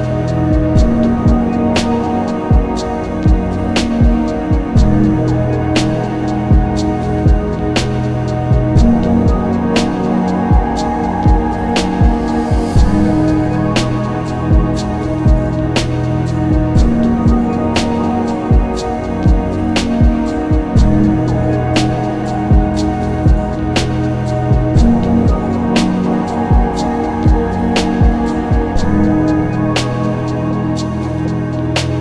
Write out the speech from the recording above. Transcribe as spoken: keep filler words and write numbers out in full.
(no speech)